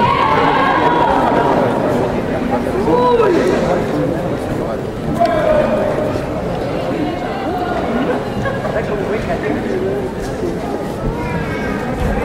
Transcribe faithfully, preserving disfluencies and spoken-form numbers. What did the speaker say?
(no speech)